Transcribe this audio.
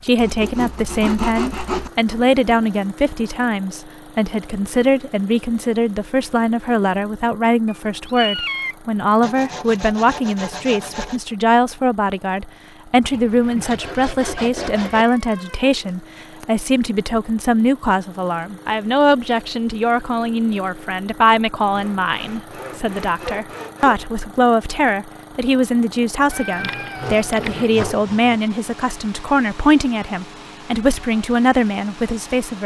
She had taken up the same pen, and laid it down again 50 times, and had considered and reconsidered the first line of her letter without writing the first word, when Oliver, who had been walking in the streets with Mr. Giles for a bodyguard, entered the room in such breathless haste and violent agitation as seemed to betoken some new cause of alarm. "I have no objection to your calling in your friend, if I may call in mine," said the doctor. Thought, with a glow of terror, that he was in the Jew's house again. There sat the hideous old man in his accustomed corner, pointing at him, and whispering to another man with his face averted.